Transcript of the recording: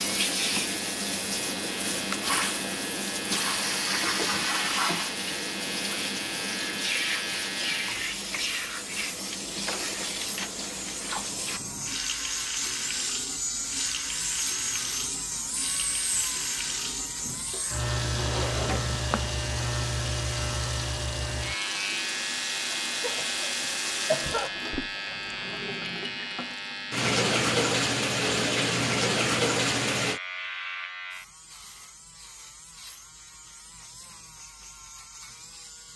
(no speech)